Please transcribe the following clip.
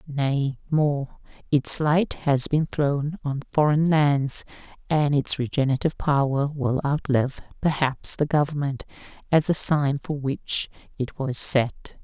nay more. Its light has been thrown on foreign lands, and its regenerative power will outlive, perhaps, the government as a sign for which it was set.